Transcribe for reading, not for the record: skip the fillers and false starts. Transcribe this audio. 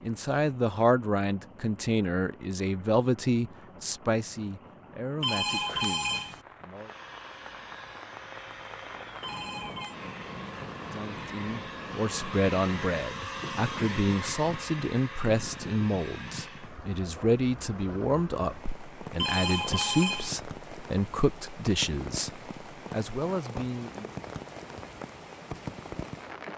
Inside the hard rind container is a velvety, spicy, aromatic cream. Dunked in or spread on bread. After being salted and pressed in molds, it is ready to be warmed up and added to soups and cooked dishes, as well as being eaten.